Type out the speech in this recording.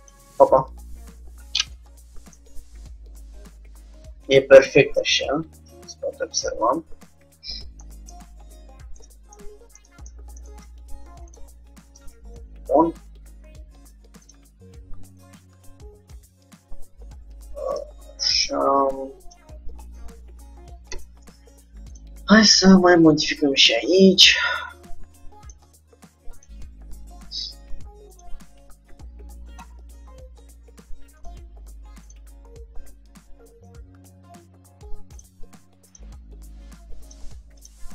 Opa. E perfect așa. Se poate observa. Bun. Așa. Hai să mai modificăm și aici.